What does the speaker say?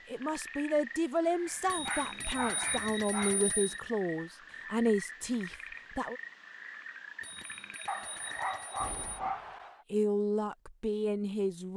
It must be the devil himself that pounced down on me with his claws and his teeth. Ill luck be in his